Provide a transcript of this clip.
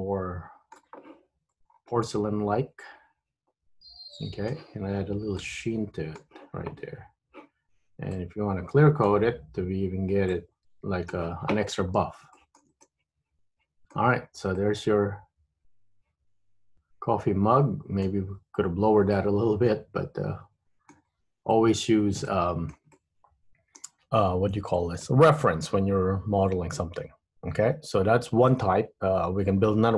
more porcelain-like. Okay, and add a little sheen to it right there. And if you want to clear coat it, to even get it like an extra buff. All right, so there's your coffee mug. Maybe we could have lowered that a little bit, but always use what do you call this? A reference when you're modeling something. Okay, so that's one type. We can build another